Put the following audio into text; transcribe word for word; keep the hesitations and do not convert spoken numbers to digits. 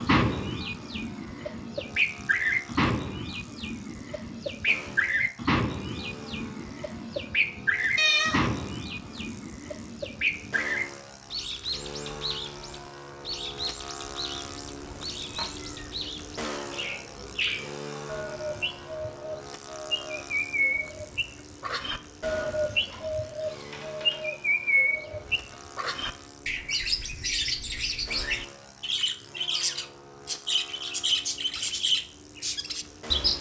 (no speech)